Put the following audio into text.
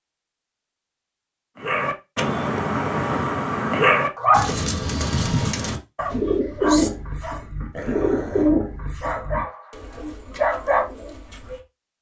(no speech)